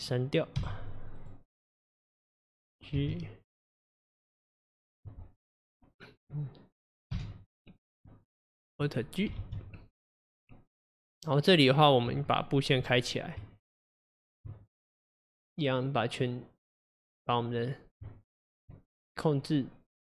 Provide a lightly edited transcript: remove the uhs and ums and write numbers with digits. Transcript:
删掉 G。 Alt G， 然后这里的话，我们把布线开起来，一样把我们的控制